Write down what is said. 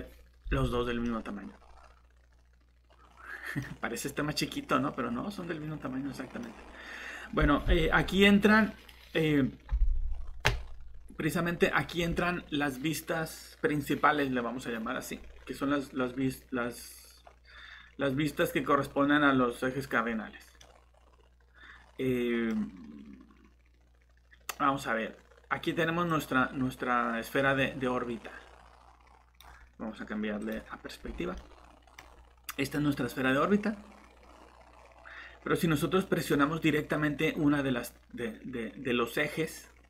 los dos del mismo tamaño. Parece este más chiquito, ¿no? Pero no, son del mismo tamaño exactamente. Bueno, aquí entran... precisamente aquí entran las vistas principales, le vamos a llamar así, que son las vistas que corresponden a los ejes cardinales. Vamos a ver, aquí tenemos nuestra esfera de órbita. Vamos a cambiarle a perspectiva. Esta es nuestra esfera de órbita. Pero si nosotros presionamos directamente una de los ejes,